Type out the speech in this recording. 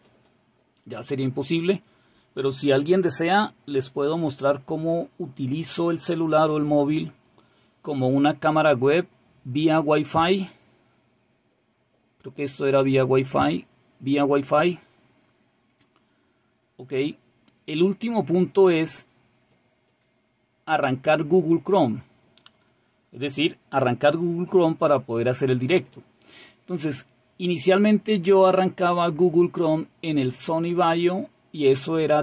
Ya sería imposible, pero si alguien desea, les puedo mostrar cómo utilizo el celular o el móvil como una cámara web vía Wi-Fi. Creo que esto era vía Wi-Fi. Ok, el último punto es arrancar Google Chrome. Es decir, arrancar Google Chrome para poder hacer el directo. Entonces, inicialmente yo arrancaba Google Chrome en el Sony Vaio y eso era